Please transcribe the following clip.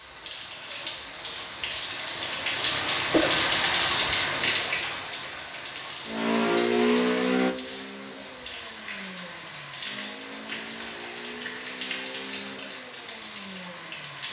(no speech)